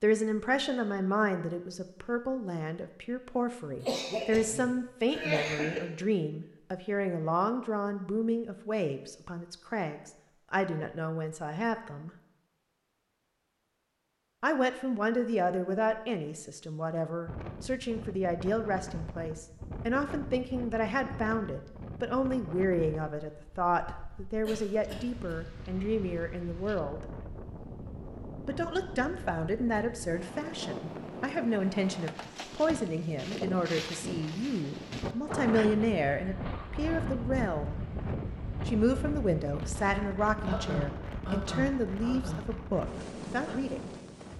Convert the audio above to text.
There is an impression on my mind that it was a purple land of pure porphyry. There is some faint memory or dream of hearing a long-drawn booming of waves upon its crags. I do not know whence I have them. I went from one to the other without any system whatever, searching for the ideal resting place, and often thinking that I had found it, but only wearying of it at the thought that there was a yet deeper and dreamier in the world. But don't look dumbfounded in that absurd fashion. I have no intention of poisoning him in order to see you, a multimillionaire and a peer of the realm. She moved from the window, sat in a rocking chair, and turned the leaves of a book without reading.